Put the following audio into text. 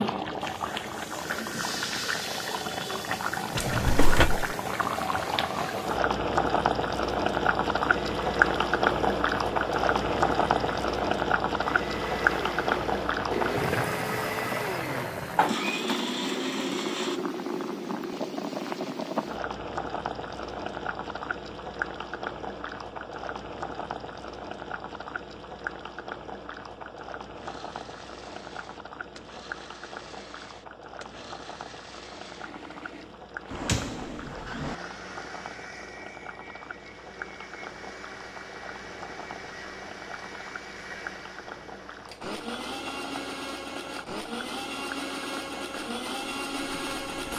(no speech)